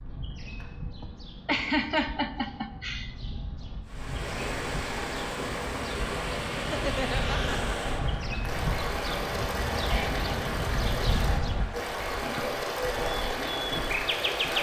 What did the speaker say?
(no speech)